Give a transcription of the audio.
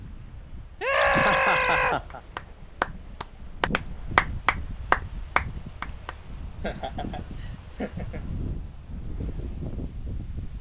(no speech)